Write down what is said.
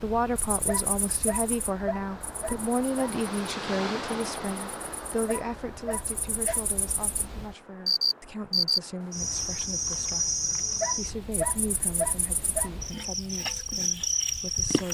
The water pot was almost too heavy for her now, but morning and evening she carried it to the spring, though the effort to lift it to her shoulder was often too much for her. His countenance assumed an expression of distress. He surveyed the newcomer from head to feet and suddenly exclaimed, with a sort